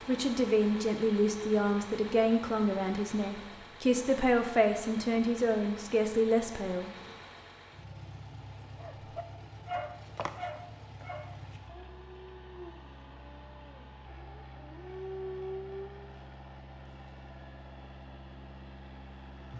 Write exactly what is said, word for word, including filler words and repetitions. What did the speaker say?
Richard Devine gently loosed the arms that again clung around his neck, kissed the pale face, and turned his own, scarcely less pale.